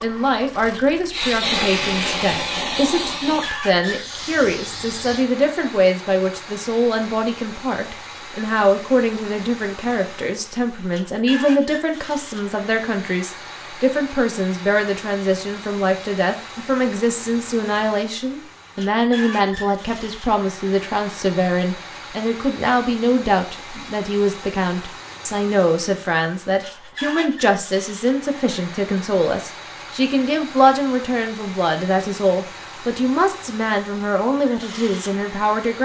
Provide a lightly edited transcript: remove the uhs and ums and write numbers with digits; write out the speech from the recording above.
In life, our greatest preoccupation is death. Is it not, then, curious to study the different ways by which the soul and body can part, and how, according to their different characters, temperaments, and even the different customs of their countries, different persons bear the transition from life to death, from existence to annihilation? The man in the mantle had kept his promise to the Transteverin, and there could now be no doubt that he was the Count. "I know," said Franz, "that human justice is insufficient to console us. She can give blood in return for blood, that is all, but you must demand from her only what it is in her power to grant.